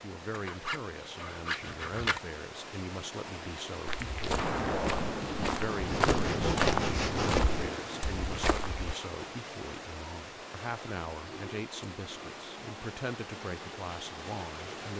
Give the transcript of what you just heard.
You are very imperious in managing your own affairs, and you must let me be so equally. You are very imperious in managing your own affairs, and you must let me be so equally in mine. For half an hour, Aunt ate some biscuits, and pretended to break a glass of wine, and